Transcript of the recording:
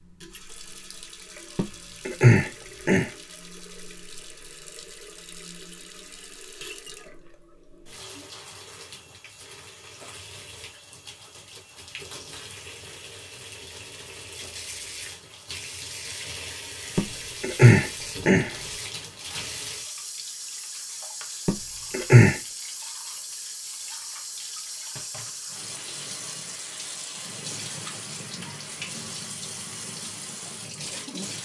(no speech)